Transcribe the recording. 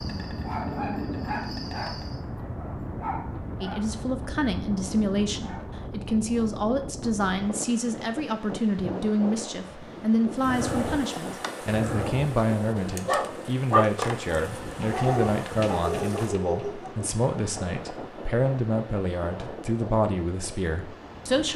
It is full of cunning and dissimulation. It conceals all its designs, seizes every opportunity of doing mischief, and then flies from punishment. And as they came by an hermitage, even by a churchyard, there came the knight Carlon, invisible, and smote this knight, Perin de Montpelliard, through the body with a spear. So